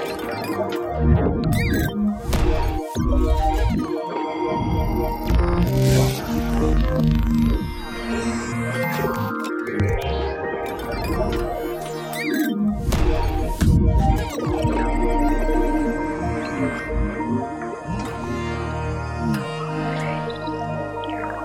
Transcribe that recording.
(no speech)